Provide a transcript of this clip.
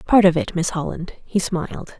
Part of it, Miss Holland, he smiled.